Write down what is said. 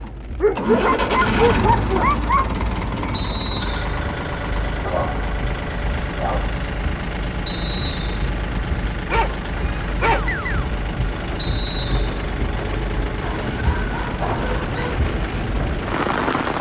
(no speech)